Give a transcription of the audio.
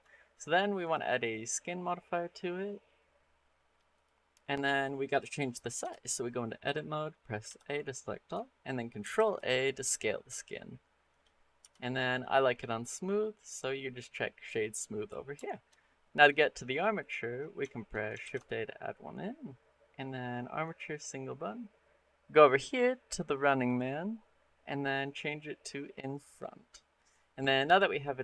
So then we want to add a skin modifier to it. And then we got to change the size. So we go into edit mode, press A to select all, and then Control A to scale the skin. And then I like it on smooth, so you just check shade smooth over here. Now to get to the armature, we can press Shift A to add one in. And then armature single button. Go over here to the running man, and then change it to in front. And then now that we have